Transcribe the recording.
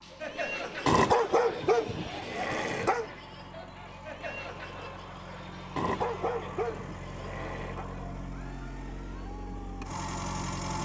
(no speech)